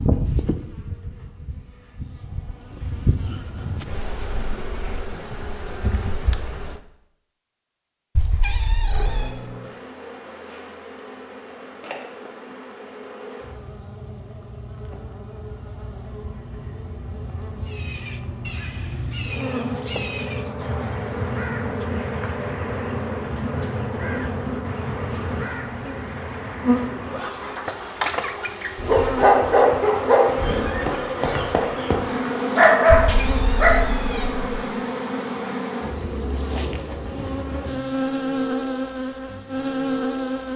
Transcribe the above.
(no speech)